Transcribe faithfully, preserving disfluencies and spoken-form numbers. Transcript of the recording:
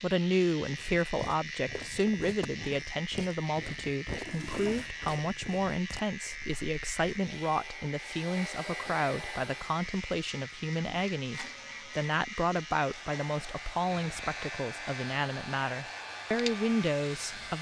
What a new and fearful object soon riveted the attention of the multitude, and proved how much more intense is the excitement wrought in the feelings of a crowd by the contemplation of human agony than that brought about by the most appalling spectacles of inanimate matter. The very windows of